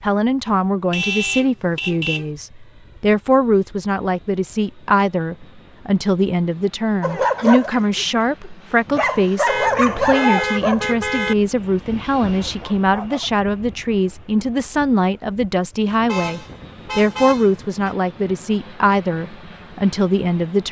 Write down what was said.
Helen and Tom were going to the city for a few days. Therefore, Ruth was not likely to see either until the end of the term. The newcomer's sharp, freckled face grew plainer to the interested gaze of Ruth and Helen as she came out of the shadow of the trees into the sunlight of the dusty highway. Therefore, Ruth was not likely to see either until the end of the term.